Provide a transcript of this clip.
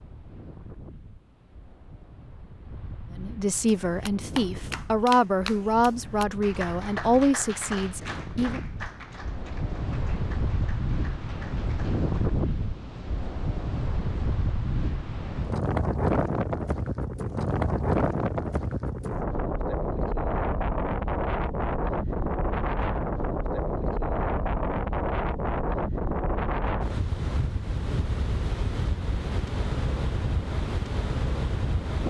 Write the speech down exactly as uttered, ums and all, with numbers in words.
Deceiver and thief, a robber who robs Rodrigo and always succeeds even...